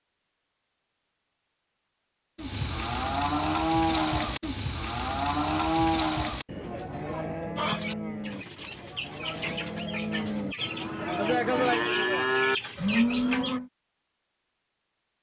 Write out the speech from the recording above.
(no speech)